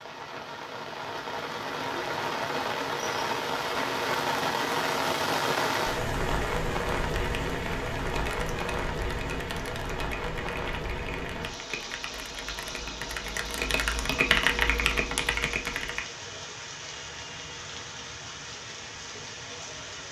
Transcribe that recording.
(no speech)